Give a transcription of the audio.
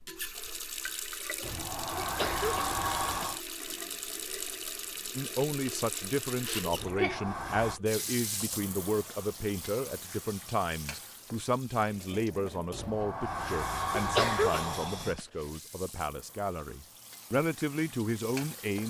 Only such difference in operation as there is between the work of a painter at different times, who sometimes labors on a small picture and sometimes on the frescoes of a palace gallery, relatively to his own aim